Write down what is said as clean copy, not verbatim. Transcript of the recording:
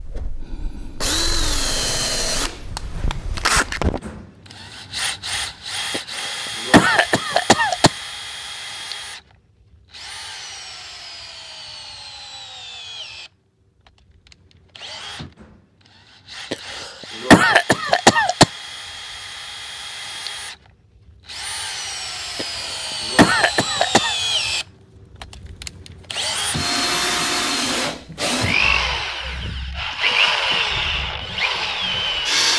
(no speech)